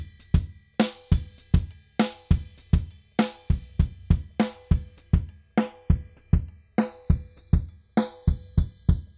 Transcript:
(no speech)